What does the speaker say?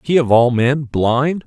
He of all men blind?